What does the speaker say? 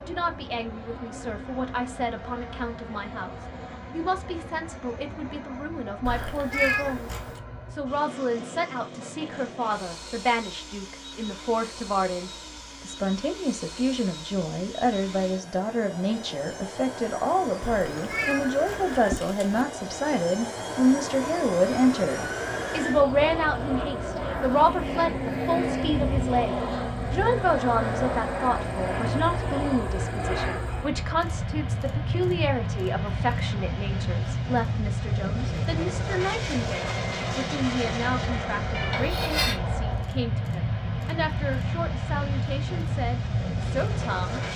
Do not be angry with me, sir, for what I said upon account of my house. You must be sensible it would be the ruin of my poor dear girl. So Rosalind set out to seek her father, the banished duke, in the forest of Arden. The spontaneous effusion of joy uttered by this daughter of nature affected all the party, and the joyful bustle had not subsided when Mr. Harewood entered. Isabel ran out in haste. The robber fled at the full speed of his leg. Jean Valjean was of that thoughtful but not gloomy disposition which constitutes the peculiarity of affectionate natures, left Mr. Jones, that Mr. Nightingale, with whom he had now contracted a great intimacy, came to him, and after a short salutation said, "So, Tom,